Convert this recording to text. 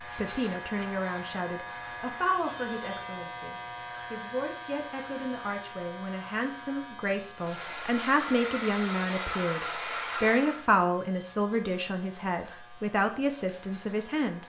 Peppino, turning around, shouted, "A fowl for his Excellency!" His voice yet echoed in the archway when a handsome, graceful, and half-naked young man appeared, bearing a fowl in a silver dish on his head, without the assistance of his hand.